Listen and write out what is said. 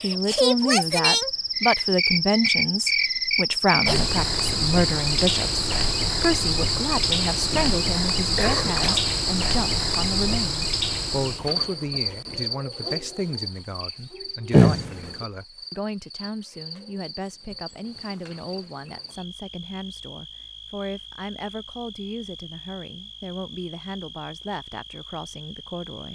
He little knew that, but for the conventions, which frowned on the practice of murdering bishops, Percy would gladly have strangled him with his bare hands and jumped upon the remains. For a quarter of the year, it is one of the best things in the garden, and delightful in colour. Going to town soon, you had best pick up any kind of an old one at some second-hand store, for if I'm ever called to use it in a hurry, there won't be the handlebars left after crossing the corduroy.